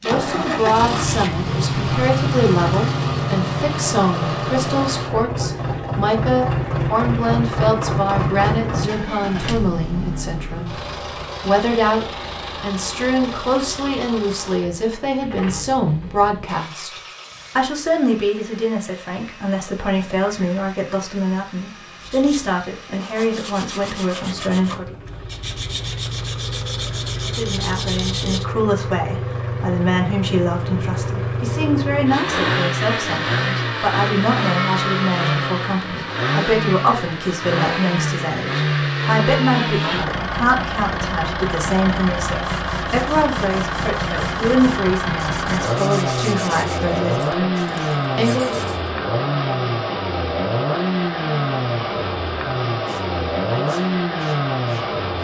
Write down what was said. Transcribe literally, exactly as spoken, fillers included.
Most of the broad summit is comparatively level and thick-sown with crystals, quartz, mica, hornblende, feldspar, granite, zircon, tourmaline, et cetera, weathered out and strewn closely and loosely as if they had been sown broadcast. "I shall certainly be here to dinner," said Frank, "unless the pony fails me or I get lost on the mountain." Then he started, and Harriet at once went to work on Stone and Toddy. She was outraged in the cruelest way by the man whom she loved and trusted. He sings very nicely for herself sometimes, but I do not know how she would manage before company. I bet you will often kiss her at youngster's age. I bet my bookkeeper can't count the time she did the same for me herself. Everard's raised coat tail flew in the breeze now, and its collar was too high for a leather coat. England